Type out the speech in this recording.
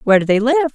Where do they live?